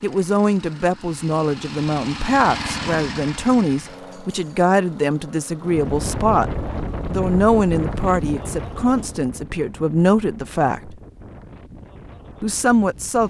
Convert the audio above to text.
It was owing to Beppo's knowledge of the mountain paths, rather than Tony's, which had guided them to this agreeable spot, though no one in the party except Constance appeared to have noted the fact. Who somewhat sulked